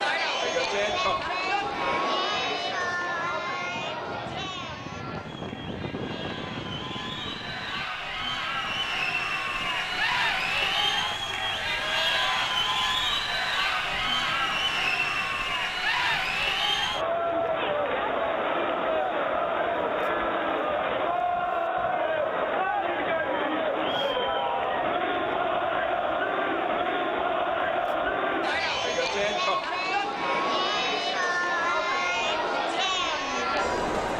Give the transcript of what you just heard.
(no speech)